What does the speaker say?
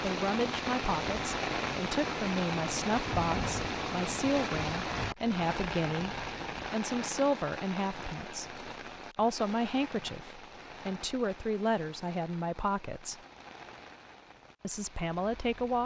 They rummaged my pockets and took from me my snuff box, my seal ring, and half a guinea, and some silver and halfpence. Also my handkerchief, and 2 or 3 letters I had in my pockets. Mrs. Pamela take a walk?